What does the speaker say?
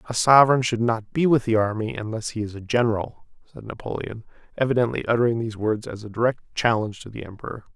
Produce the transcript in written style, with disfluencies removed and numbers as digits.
"A sovereign should not be with the army unless he is a general," said Napoleon, evidently uttering these words as a direct challenge to the emperor.